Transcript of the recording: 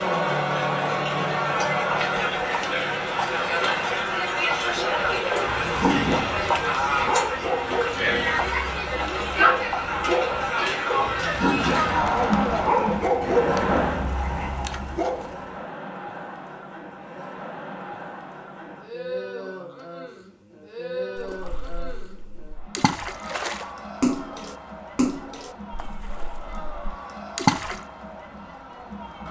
(no speech)